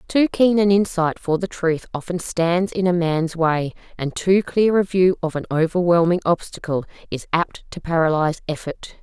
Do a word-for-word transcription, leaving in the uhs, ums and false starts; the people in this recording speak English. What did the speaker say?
Too keen an insight for the truth often stands in a man's way, and too clear a view of an overwhelming obstacle is apt to paralyze effort.